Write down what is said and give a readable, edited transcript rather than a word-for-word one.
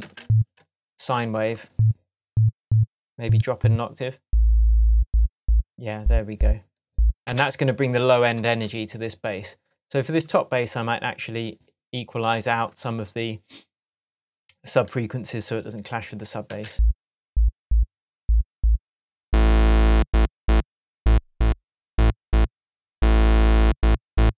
sine wave. Maybe drop it an octave. Yeah, there we go. And that's going to bring the low end energy to this bass. So for this top bass, I might actually equalize out some of the sub frequencies so it doesn't clash with the sub bass.